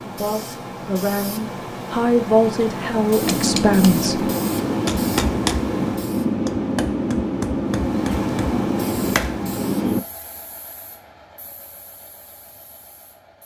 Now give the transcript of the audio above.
Above, around, high-vaulted hell expands.